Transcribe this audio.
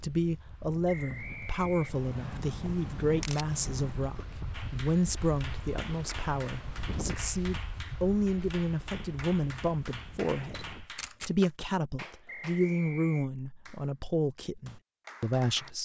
to be a lever powerful enough to heave great masses of rock, and when sprung to the utmost power, succeed only in giving an affected woman a bump in the forehead. To be a catapult dealing ruin on a pole kitten of ashes.